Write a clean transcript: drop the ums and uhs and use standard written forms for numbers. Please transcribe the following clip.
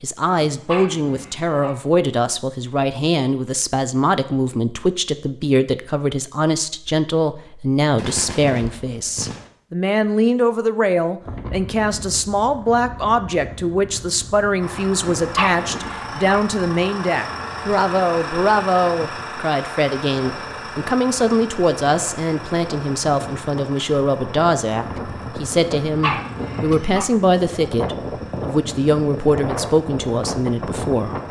His eyes, bulging with terror, avoided us, while his right hand, with a spasmodic movement, twitched at the beard that covered his honest, gentle, and now despairing face. The man leaned over the rail and cast a small black object to which the sputtering fuse was attached down to the main deck. "Bravo, bravo!" cried Fred again. And coming suddenly towards us, and planting himself in front of Monsieur Robert Darzac, he said to him, "We were passing by the thicket, of which the young reporter had spoken to us a minute before.